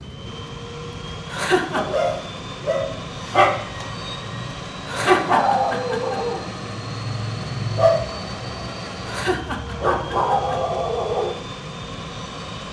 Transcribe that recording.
(no speech)